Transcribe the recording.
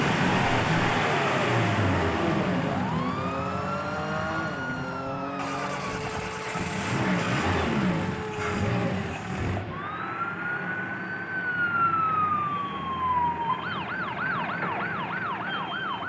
(no speech)